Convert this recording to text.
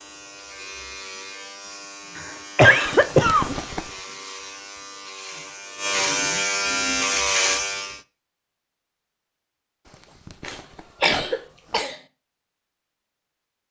(no speech)